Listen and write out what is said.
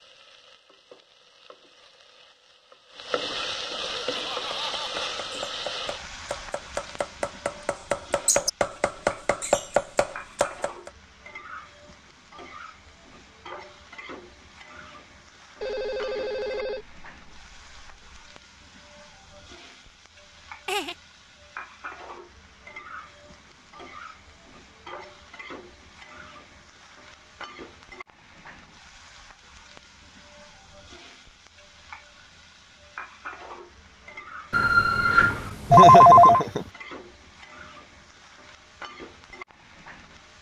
(no speech)